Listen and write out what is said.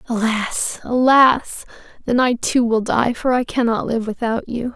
Alas, alas! Then I too will die, for I cannot live without you.